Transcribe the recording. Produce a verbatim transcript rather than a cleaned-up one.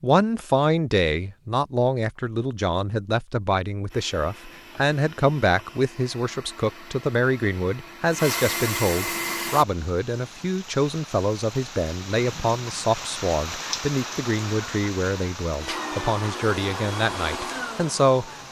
One fine day, not long after Little John had left abiding with the sheriff, and had come back with his worship's cook to the merry greenwood, as has just been told, Robin Hood and a few chosen fellows of his band lay upon the soft sward beneath the greenwood tree where they dwelled, upon his journey again that night. And so,